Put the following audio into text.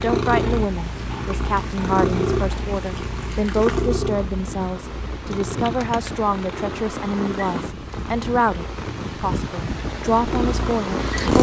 "Don't frighten the women," was Captain Harding's first order. Then both bestirred themselves to discover how strong their treacherous enemy was, and to rout him, if possible. "Drop on his forehead!